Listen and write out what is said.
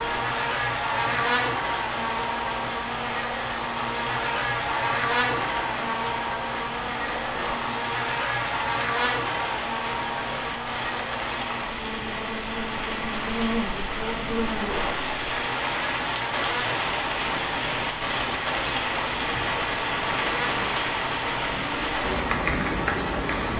(no speech)